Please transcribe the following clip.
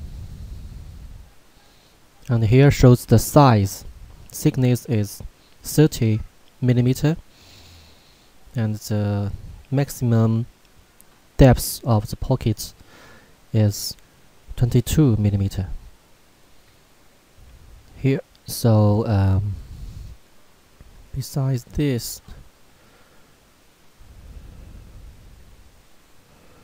And here shows the size. Thickness is 30 millimeter, and the maximum depth of the pocket is 22 millimeter. Here, so besides this,